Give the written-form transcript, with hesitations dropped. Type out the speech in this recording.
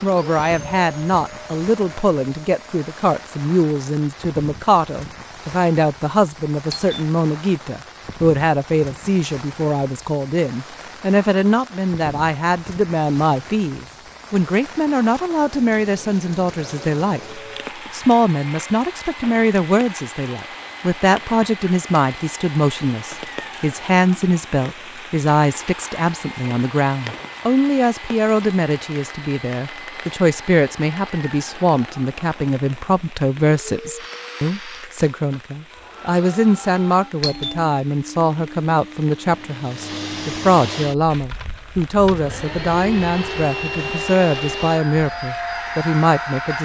Moreover, I have had not a little pulling to get through the carts and mules into the Mercato to find out the husband of a certain Monna Ghita, who had had a fatal seizure before I was called in, and if it had not been that I had to demand my fees, when great men are not allowed to marry their sons and daughters as they like, small men must not expect to marry their words as they like." With that project in his mind, he stood motionless, his hands in his belt, his eyes fixed absently on the ground. Only as Piero de' Medici is to be there, the choice spirits may happen to be swamped in the capping of impromptu verses. "Oh," said Cronaca, "I was in San Marco at the time, and saw her come out from the chapter house with Fra Girolamo, who told us that the dying man's breath had been preserved as by a miracle, that he might make a